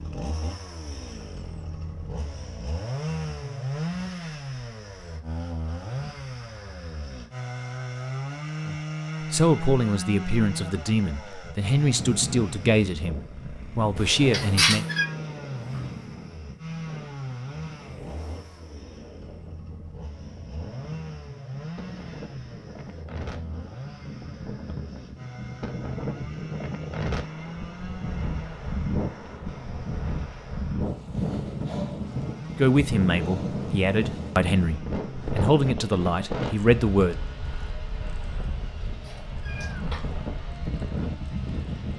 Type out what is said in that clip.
So appalling was the appearance of the demon that Henry stood still to gaze at him, while Bashir and his men... "Go with him, Mabel," he added, cried Henry, and holding it to the light, he read the word.